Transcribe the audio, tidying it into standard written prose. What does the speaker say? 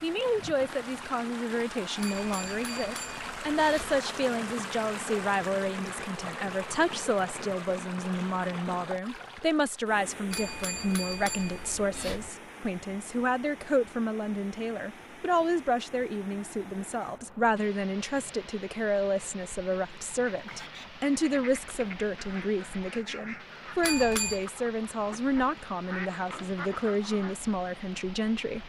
He may rejoice that these causes of irritation no longer exist, and that if such feelings as jealousy, rivalry, and discontent ever touch celestial bosoms in the modern ballroom, they must arise from different and more recondite sources. Acquaintance who had their coat from a London tailor would always brush their evening suit themselves, rather than entrust it to the carelessness of a rough servant, and to the risks of dirt and grease in the kitchen. For in those days servants' halls were not common in the houses of the clergy and the smaller country gentry.